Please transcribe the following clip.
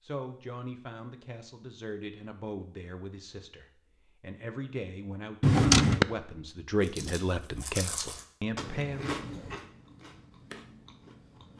So Johnny found the castle deserted and abode there with his sister, and every day went out to find the weapons the Draken had left in the castle. And Pam